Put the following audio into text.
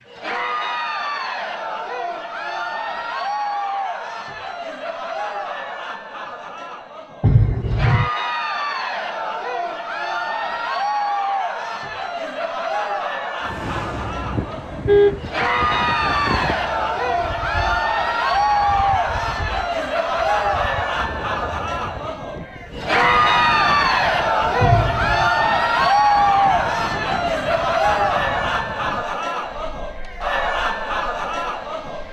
(no speech)